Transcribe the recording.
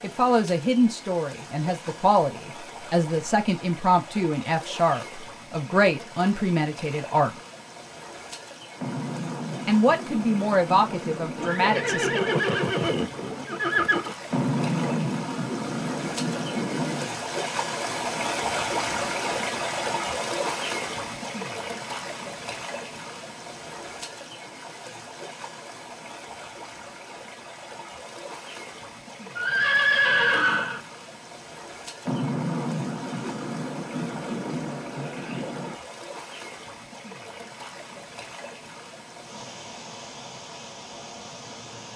It follows a hidden story and has the quality, as the second impromptu in F-sharp, of great, unpremeditated art. And what could be more evocative of dramatic suspense?